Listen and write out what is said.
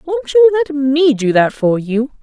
Won't you let me do that for you?